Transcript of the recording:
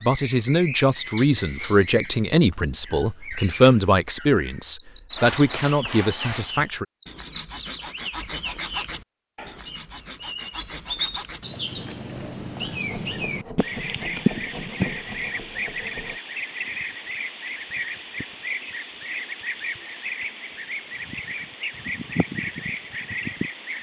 But it is no just reason for rejecting any principle, confirmed by experience, that we cannot give a satisfactory